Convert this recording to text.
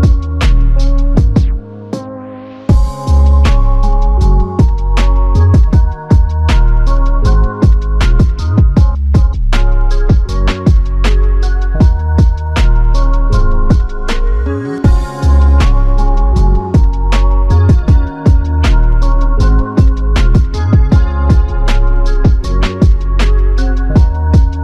(no speech)